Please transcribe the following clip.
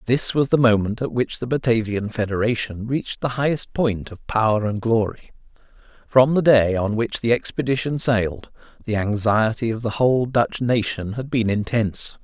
This was the moment at which the Batavian Federation reached the highest point of power and glory. From the day on which the expedition sailed, the anxiety of the whole Dutch nation had been intense.